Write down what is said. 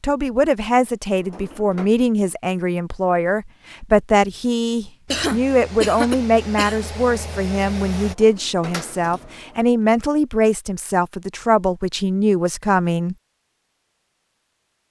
Toby would have hesitated before meeting his angry employer, but that he knew it would only make matters worse for him when he did show himself, and he mentally braced himself for the trouble which he knew was coming.